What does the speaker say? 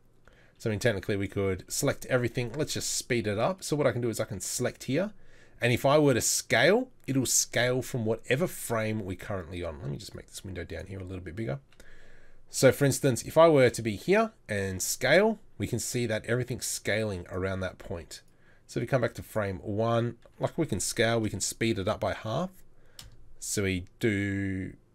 So I mean, technically we could select everything. Let's just speed it up. So what I can do is I can select here. And if I were to scale, it'll scale from whatever frame we're currently on. Let me just make this window down here a little bit bigger. So for instance, if I were to be here and scale, we can see that everything's scaling around that point. So if we come back to frame 1, like we can scale, we can speed it up by half. So we do